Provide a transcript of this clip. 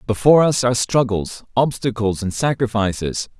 Before us are struggles, obstacles, and sacrifices,